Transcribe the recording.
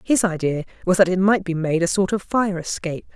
His idea was that it might be made a sort of fire escape.